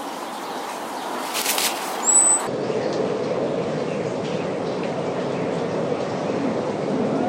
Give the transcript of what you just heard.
(no speech)